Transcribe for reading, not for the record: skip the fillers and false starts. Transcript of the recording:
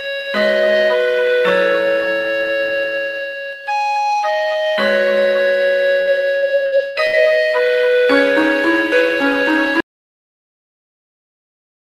(no speech)